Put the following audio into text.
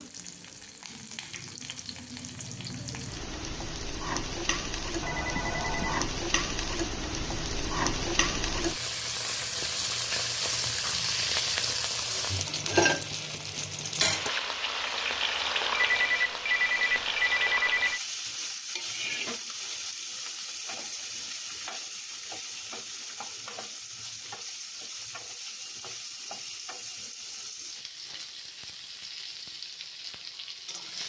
(no speech)